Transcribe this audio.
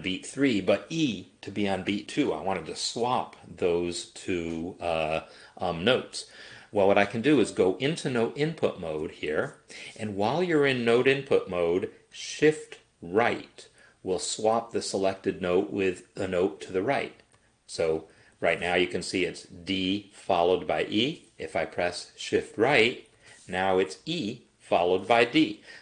beat 3, but E to be on beat 2. I wanted to swap those two notes. Well, what I can do is go into note input mode here, and while you're in note input mode, shift right will swap the selected note with a note to the right. So right now you can see it's D followed by E. If I press shift right, now it's E followed by D.